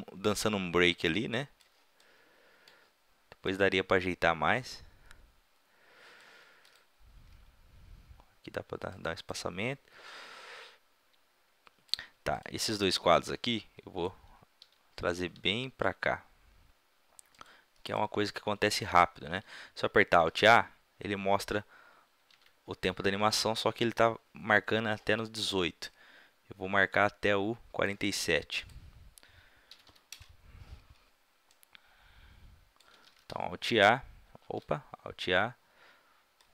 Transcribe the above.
dançando um break ali, né? Depois daria para ajeitar mais. Aqui dá para dar um espaçamento. Tá, esses dois quadros aqui eu vou trazer bem para cá. Que é uma coisa que acontece rápido, né? Se eu apertar Alt A, ele mostra o tempo da animação, só que ele está marcando até nos 18. Eu vou marcar até o 47. Então Alt A, Alt A,